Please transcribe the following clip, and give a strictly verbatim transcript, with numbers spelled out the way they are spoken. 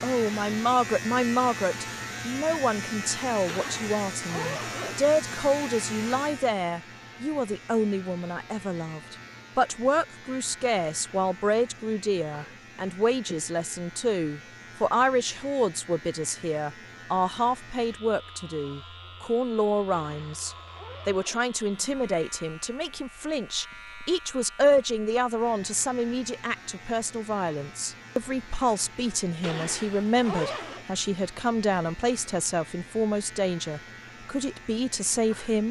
Oh, my Margaret, my Margaret, no one can tell what you are to me. Dead cold as you lie there, you are the only woman I ever loved. But work grew scarce while bread grew dear, and wages lessened too. For Irish hordes were bidders here, our half-paid work to do. Corn Law rhymes. They were trying to intimidate him, to make him flinch. Each was urging the other on to some immediate act of personal violence. Every pulse beat in him as he remembered how she had come down and placed herself in foremost danger. Could it be to save him?